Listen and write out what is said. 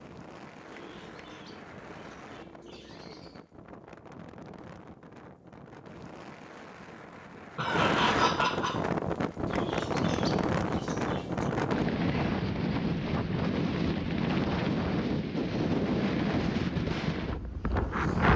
(no speech)